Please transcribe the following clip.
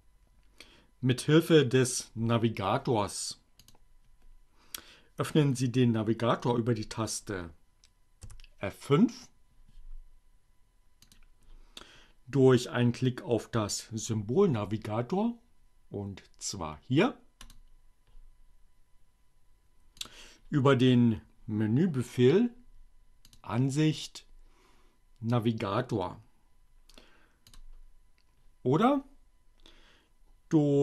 Mit Hilfe des Navigators öffnen Sie den Navigator über die Taste F5. Durch einen Klick auf das Symbol Navigator, und zwar hier. Über den Menübefehl Ansicht Navigator oder durch